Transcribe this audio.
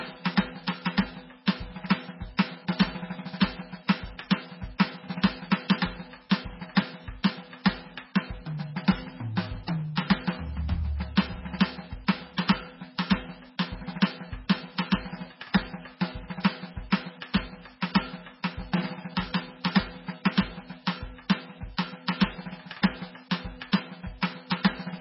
(no speech)